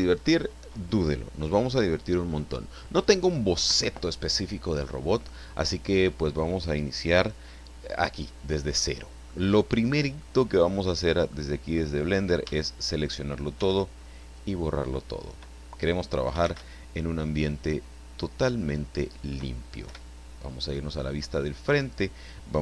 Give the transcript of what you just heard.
divertir, dúdelo, nos vamos a divertir un montón. No tengo un boceto específico del robot, así que pues vamos a iniciar aquí, desde cero. Lo primerito que vamos a hacer desde aquí, desde Blender, es seleccionarlo todo y borrarlo todo. Queremos trabajar en un ambiente totalmente limpio. Vamos a irnos a la vista del frente,